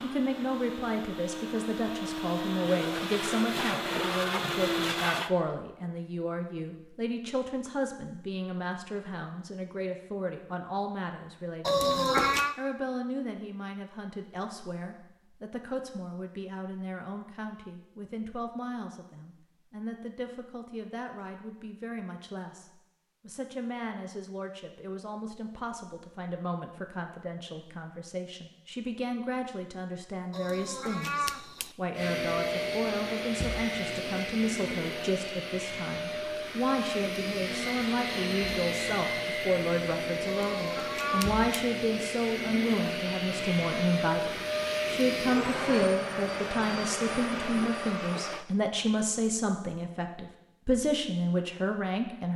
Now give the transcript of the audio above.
He could make no reply to this because the Duchess called him away to give some account of the way he joking about Goarly and the URU, Lady Chiltern's husband being a master of hounds and a great authority on all matters related to him. Arabella knew that he might have hunted elsewhere, that the Cottesmore would be out in their own county, within 12 miles of them, and that the difficulty of that ride would be very much less. With such a man as his lordship, it was almost impossible to find a moment for confidential conversation. She began gradually to understand various things. Why Arabella Trefoil had been so anxious to come to Mistletoe just at this time. Why she had behaved so unlike her usual self before Lord Rufford's arrival. And why she had been so unwilling to have Mr. Morton invited. She had come to feel that the time was slipping between her fingers and that she must say something effective. The position in which her rank and